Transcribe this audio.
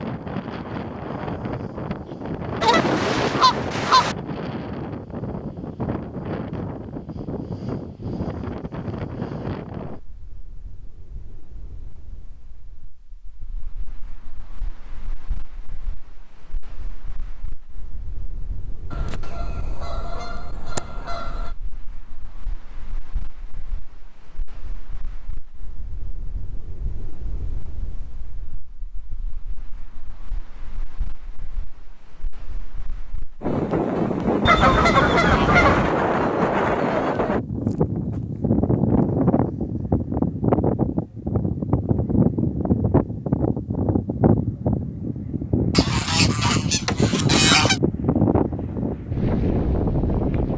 (no speech)